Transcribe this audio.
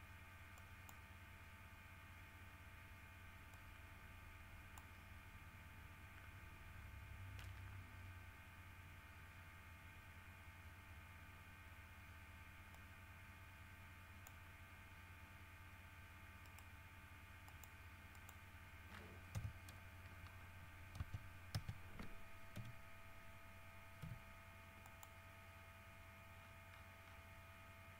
(no speech)